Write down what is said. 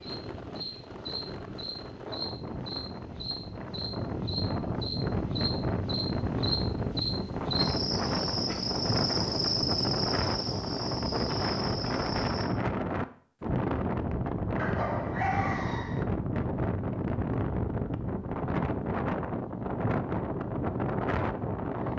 (no speech)